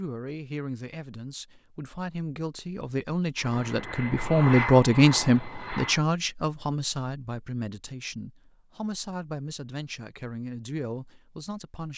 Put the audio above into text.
jury, hearing the evidence, would find him guilty of the only charge that could be formally brought against him, the charge of homicide by premeditation. Homicide by misadventure occurring in a duel was not a punishable